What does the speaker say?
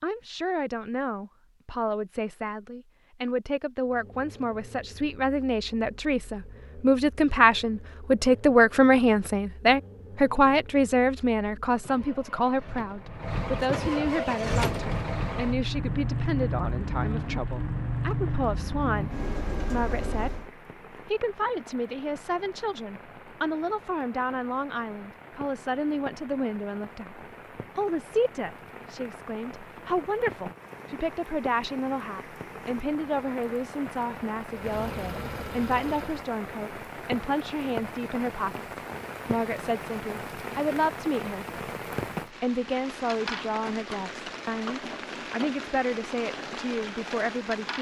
"I'm sure I don't know," Paula would say sadly, and would take up the work once more with such sweet resignation that Teresa, moved with compassion, would take the work from her hand, saying, "There." Her quiet, reserved manner caused some people to call her proud, but those who knew her better loved her, and knew she could be depended on in time of trouble. "Apropos of Swan," Margaret said, "he confided to me that he has 7 children, on a little farm down on Long Island." Paula suddenly went to the window and looked out. "Oh, Lisita!" she exclaimed. "How wonderful!" She picked up her dashing little hat, and pinned it over her loose and soft mass of yellow hair, and buttoned up her storm coat, and plunged her hands deep in her pockets. Margaret said simply, "I would love to meet her," and began slowly to draw on her gloves. Finally, "I think it's better to say it to you before everybody